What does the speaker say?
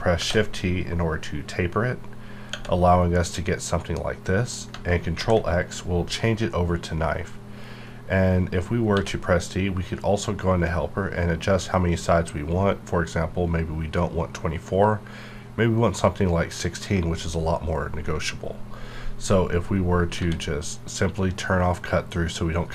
press Shift-T in order to taper it, allowing us to get something like this, and Control-X will change it over to knife. And if we were to press D, we could also go into Helper and adjust how many sides we want. For example, maybe we don't want 24, maybe we want something like 16, which is a lot more negotiable. So if we were to just simply turn off cut through so we don't